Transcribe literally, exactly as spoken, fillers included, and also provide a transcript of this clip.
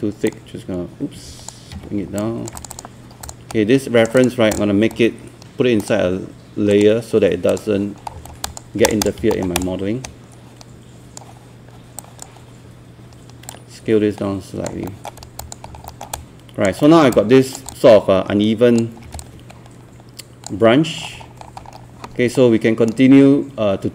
too thick. Just gonna oops, bring it down. Okay, this reference, right, I'm gonna make it, put it inside a layer so that it doesn't get interfered in my modeling. Scale this down slightly. Right, so now I got this sort of uh, uneven branch. Okay, so we can continue uh, to